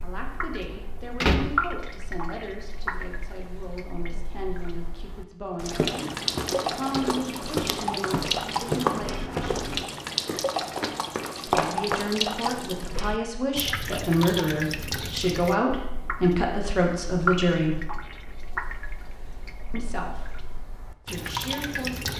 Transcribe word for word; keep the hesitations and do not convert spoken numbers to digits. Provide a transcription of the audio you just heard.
Alack the day, there was no hope to send letters to the outside world on this handling of Cupid's bow and arrow. Tom moved first in the most businesslike fashion. He adjourned the court with the pious wish that the murderer should go out and cut the throats of the jury. Himself, through sheer force